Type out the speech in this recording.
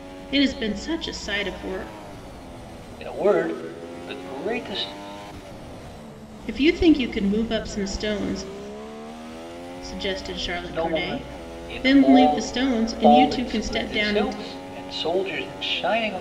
It has been such a sight of work. In a word, the greatest. If you think you can move up some stones, suggested Charlotte Corday, then leave the stones and you two can step down and soldiers shining